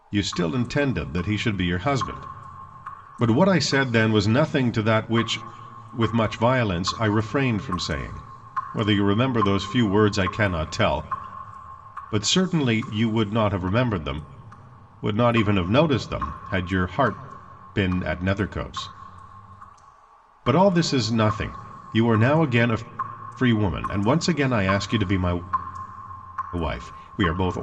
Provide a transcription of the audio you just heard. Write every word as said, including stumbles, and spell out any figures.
you still intended that he should be your husband. But what I said then was nothing to that which, with much violence, I refrained from saying. Whether you remember those few words I cannot tell, but certainly you would not have remembered them, would not even have noticed them, had your heart been at Nethercoats. But all this is nothing. You are now again a free woman, and once again I ask you to be my wife. We are both